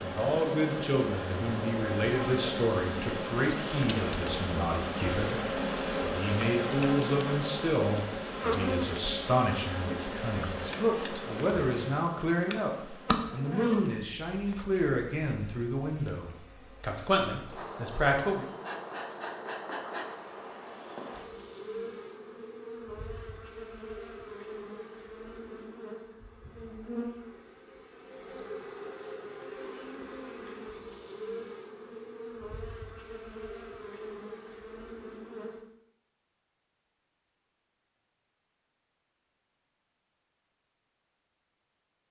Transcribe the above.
All good children to whom he related this story took great heed of this naughty Cupid. He made fools of them still, but he is astonishingly cunning. Look, the weather is now clearing up, and the moon is shining clear again through the window. Consequently, this practical...